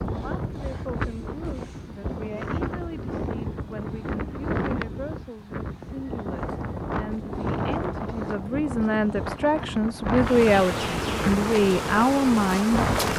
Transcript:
Last therefore concludes that we are easily deceived when we confuse universals with singulars and the entities of reason and abstractions with realities, in the way our mind